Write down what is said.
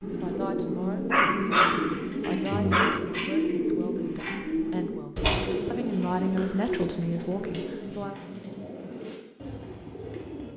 If I die tomorrow, I die now, the work in this world is done, and well. Living and writing are as natural to me as walking, so